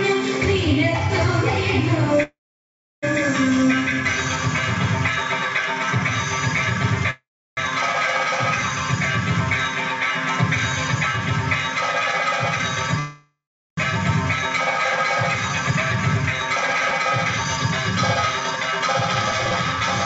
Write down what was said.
(no speech)